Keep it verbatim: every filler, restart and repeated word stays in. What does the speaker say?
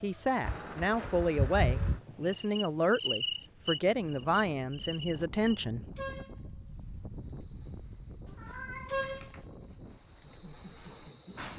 He sat, now fully awake, listening alertly, forgetting the viands in his attention.